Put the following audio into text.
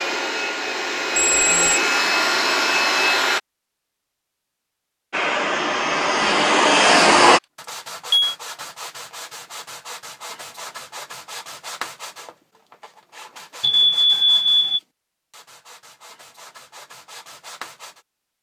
(no speech)